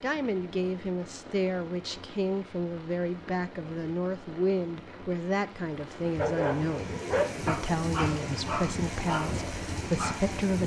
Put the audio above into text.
Diamond gave him a stare which came from the very back of the north wind, where that kind of thing is unknown. The Italian was pressing past, the specter of a